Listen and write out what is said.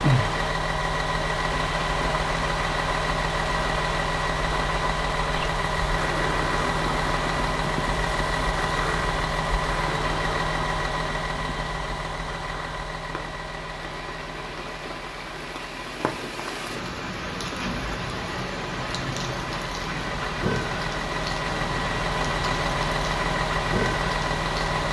(no speech)